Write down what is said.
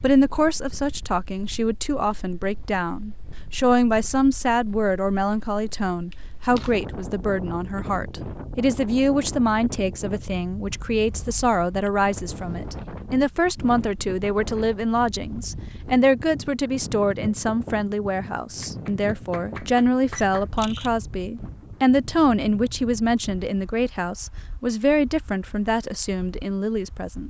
but in the course of such talking she would too often break down, showing by some sad word or melancholy tone how great was the burden on her heart. It is the view which the mind takes of a thing which creates the sorrow that arises from it. In the first month or two they were to live in lodgings, and their goods were to be stored in some friendly warehouse, and therefore generally fell upon Crosbie. And the tone in which he was mentioned in the great house was very different from that assumed in Lily's presence.